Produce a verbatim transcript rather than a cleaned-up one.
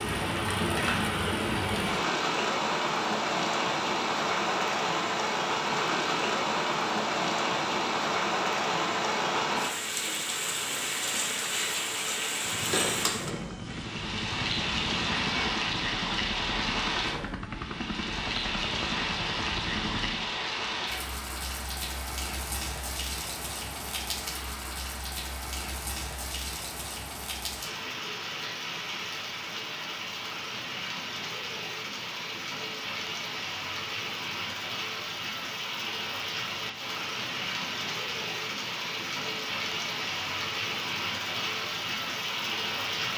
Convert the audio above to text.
(no speech)